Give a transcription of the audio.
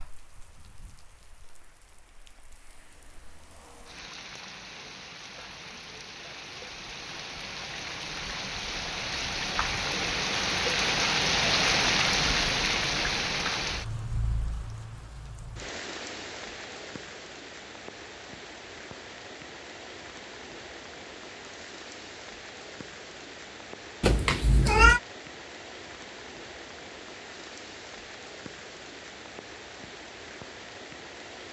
(no speech)